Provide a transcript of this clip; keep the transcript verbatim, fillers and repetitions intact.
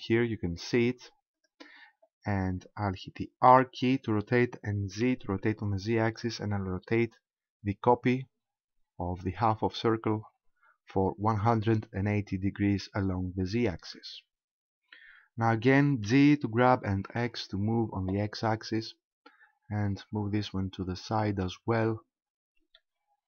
here you can see it, and I'll hit the R key to rotate and Z to rotate on the Z axis, and I'll rotate the copy of the half of circle for one hundred eighty degrees along the Z axis. Now again, Z to grab and X to move on the X axis, and move this one to the side as well,